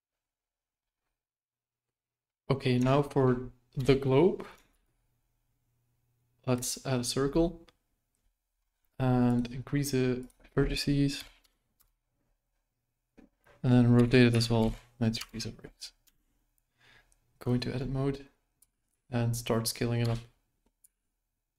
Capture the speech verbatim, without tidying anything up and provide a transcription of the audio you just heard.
Okay, now for the globe. Let's add a circle and increase the vertices. And then rotate it as well, ninety degrees over X. Go into edit mode and start scaling it up.